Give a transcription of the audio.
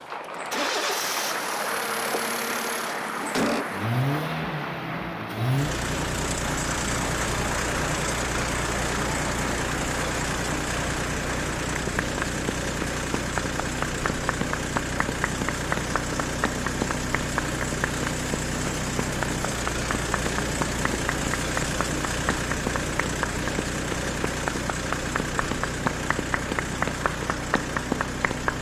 (no speech)